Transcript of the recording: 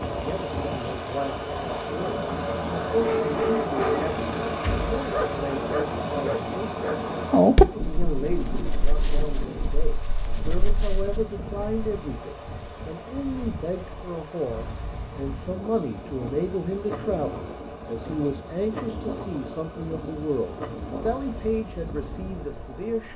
Oh. Young lady brought down for the day. Servant, however, declined everything, and only begged for a horse and some money to enable him to travel, as he was anxious to see something of the world. The galley page had received a severe